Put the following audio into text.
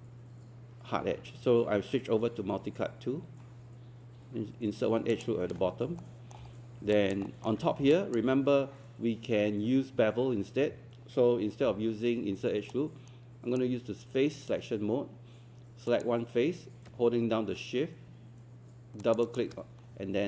hard edge. So I've switched over to multi-cut 2. Insert one edge loop at the bottom. Then on top here, remember we can use bevel instead. So instead of using insert edge loop, I'm going to use this face selection mode. Select one face, holding down the shift, double click, and then